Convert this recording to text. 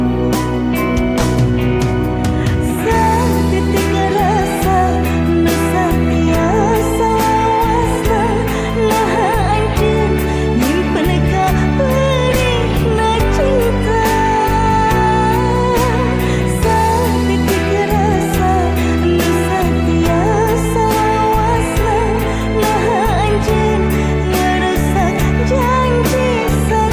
(no speech)